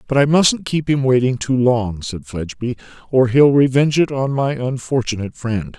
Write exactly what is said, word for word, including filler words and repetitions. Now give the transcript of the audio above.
"But I mustn't keep him waiting too long," said Fledgeby, "or he'll revenge it on my unfortunate friend."